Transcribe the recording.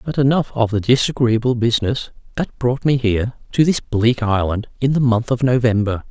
But enough of the disagreeable business that brought me here to this bleak island in the month of November.